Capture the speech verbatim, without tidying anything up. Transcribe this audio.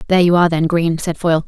"There you are then, Green," said Foyle.